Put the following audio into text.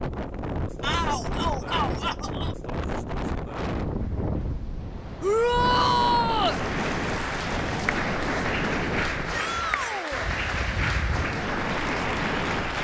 (no speech)